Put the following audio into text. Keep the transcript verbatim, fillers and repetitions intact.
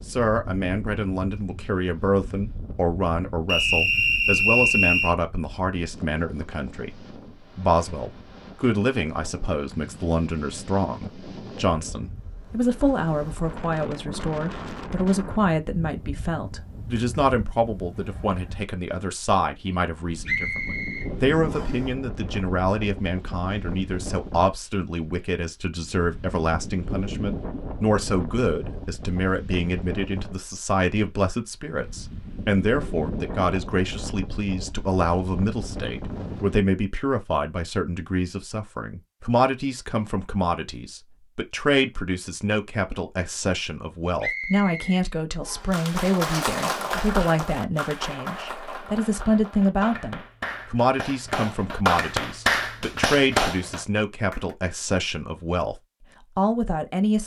Sir, a man bred in London will carry a burthen, or run, or wrestle, as well as a man brought up in the hardiest manner in the country. Boswell. Good living, I suppose, makes the Londoners strong. Johnson. It was a full hour before quiet was restored, but it was a quiet that might be felt. It is not improbable that if one had taken the other side, he might have reasoned differently. They are of opinion that the generality of mankind are neither so obstinately wicked as to deserve everlasting punishment, nor so good as to merit being admitted into the society of blessed spirits, and therefore that God is graciously pleased to allow of a middle state, where they may be purified by certain degrees of suffering. Commodities come from commodities, but trade produces no capital accession of wealth. Now I can't go till spring, but they will be there. People like that never change. That is the splendid thing about them. Commodities come from commodities, but trade produces no capital accession of wealth. All without any